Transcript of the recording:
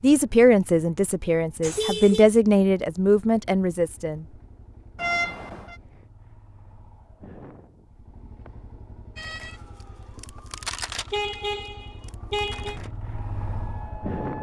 These appearances and disappearances have been designated as movement and resistance.